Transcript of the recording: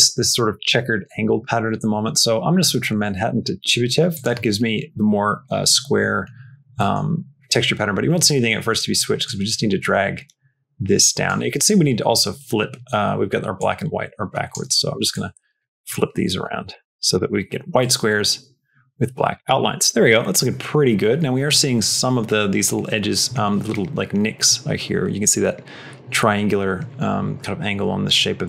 this sort of checkered angled pattern at the moment. So I'm going to switch from Manhattan to Chibchev. That gives me the more square texture pattern, but you won't see anything at first to be switched because we just need to drag this down. You can see we need to also flip. We've got our black and white are backwards. So I'm just going to flip these around so that we get white squares with black outlines. There we go. That's looking pretty good. Now we are seeing some of these little edges, little like nicks here. You can see that triangular kind of angle on the shape of